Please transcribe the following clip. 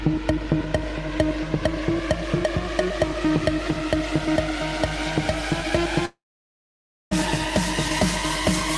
(no speech)